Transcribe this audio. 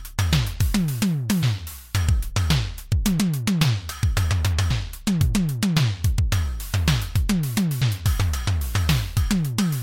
(no speech)